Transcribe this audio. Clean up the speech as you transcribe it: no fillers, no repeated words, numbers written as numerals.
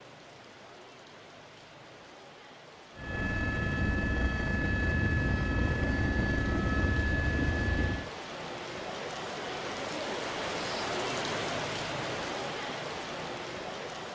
(no speech)